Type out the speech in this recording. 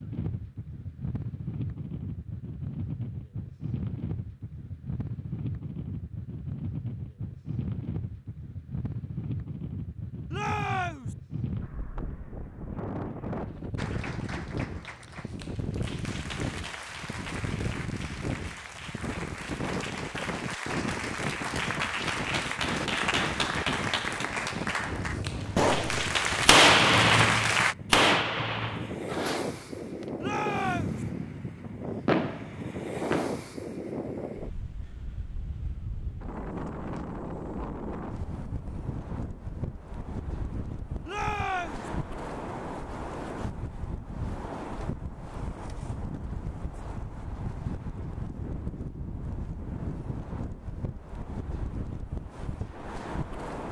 (no speech)